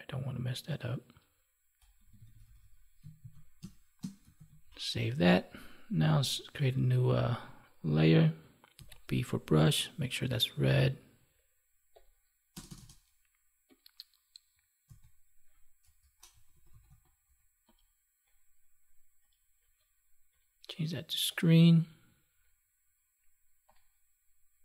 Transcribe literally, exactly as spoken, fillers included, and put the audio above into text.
I don't want to mess that up. Save that. Now let's create a new uh, layer. B for brush. Make sure that's red. Change that to screen.